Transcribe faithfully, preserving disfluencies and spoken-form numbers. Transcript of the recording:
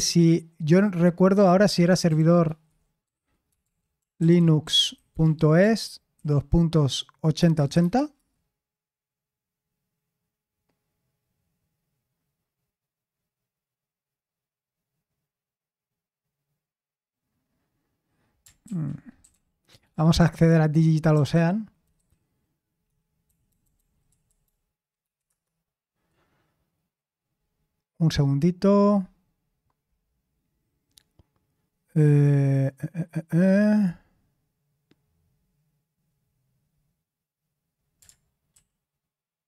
Si yo recuerdo ahora si era servidor linux.es dos puntos ochenta ochenta. Vamos a acceder a DigitalOcean. Un segundito. Eh, eh, eh, eh.